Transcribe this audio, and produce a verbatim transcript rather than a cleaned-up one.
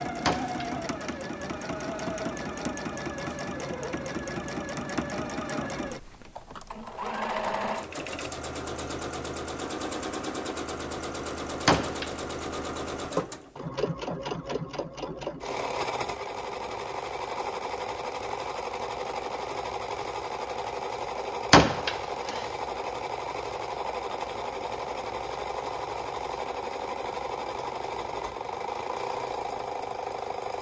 (no speech)